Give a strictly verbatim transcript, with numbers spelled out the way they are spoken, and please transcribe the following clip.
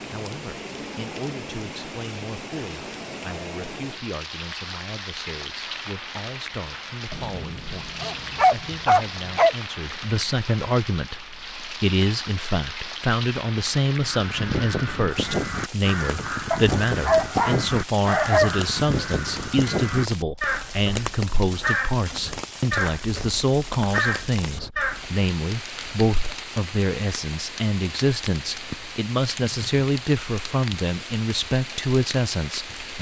However, in order to explain more fully, I will refute the arguments of my adversaries, with all start from the following point. I think I have now answered the second argument. It is, in fact, founded on the same assumption as the first, namely, that matter, in so far as it is substance, is divisible, and composed of parts. Intellect is the sole cause of things, namely, both of their essence and existence. It must necessarily differ from them in respect to its essence,